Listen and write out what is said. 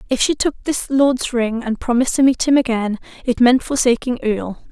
If she took this lord's ring and promised to meet him again, it meant forsaking Earl.